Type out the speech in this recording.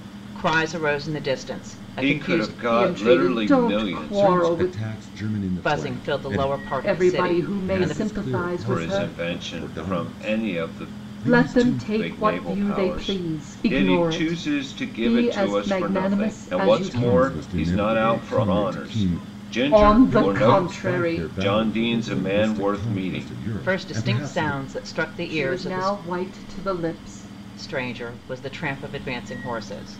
Cries arose in the distance. He could have got literally millions. Attacks German in the buzzing filled the lower part of the city. Everybody who may sympathize with his invention from any of the let them take what view they please. Ignore it. He chooses to give it to us for nothing. And what's more, he's not out for honors. Ginger, on the contrary, John Dean's a man worth meeting. First distinct sounds that struck the ears of now white to the lips. Stranger was the tramp of advancing horses.